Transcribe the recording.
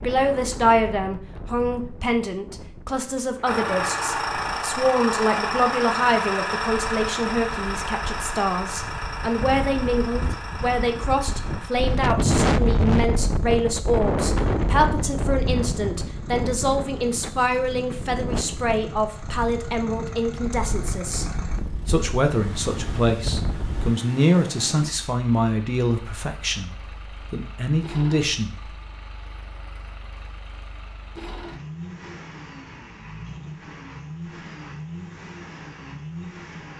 Below this diadem hung pendant clusters of other ghosts, swarmed like the globular hiving of the constellation Hercules' captured stars. And where they mingled, where they crossed, flamed out suddenly immense rayless orbs, palpitant for an instant, then dissolving in spiraling, feathery spray of pallid emerald incandescences. Such weather in such a place comes nearer to satisfying my ideal of perfection than any condition.